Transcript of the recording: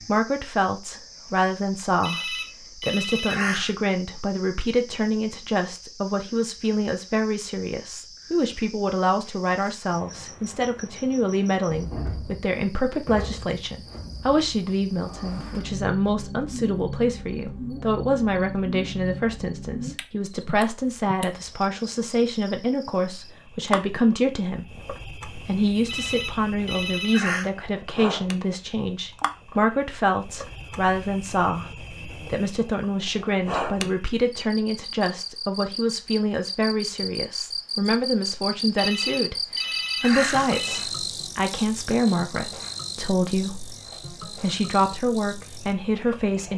Margaret felt, rather than saw, that Mr. Thornton was chagrined by the repeated turning into jest of what he was feeling as very serious. We wish people would allow us to write ourselves, instead of continually meddling with their imperfect legislation. I wish you'd leave Milton, which is a most unsuitable place for you, though it was my recommendation in the first instance. He was depressed and sad at this partial cessation of an intercourse which had become dear to him, and he used to sit pondering over the reason that could have occasioned this change. Margaret felt, rather than saw, that Mr. Thornton was chagrined by the repeated turning into jest of what he was feeling as very serious. Remember the misfortunes that ensued. And besides, I can't spare Margaret. Told you. And she dropped her work and hid her face in